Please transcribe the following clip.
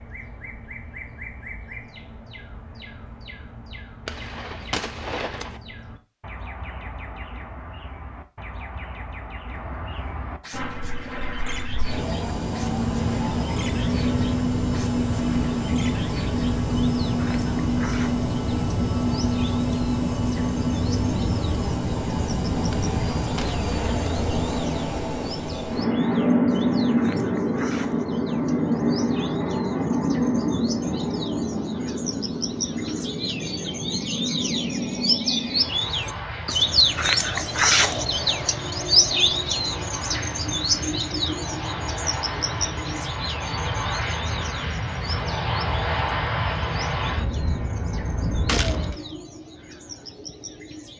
(no speech)